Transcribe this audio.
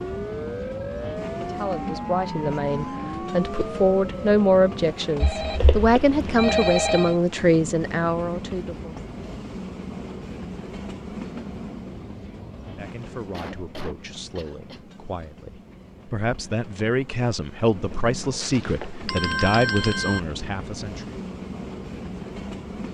The talent was right in the main, and put forward no more objections. The wagon had come to rest among the trees an hour or two before. Beckoned for Rod to approach slowly, quietly. Perhaps that very chasm held the priceless secret that had died with its owners half a century.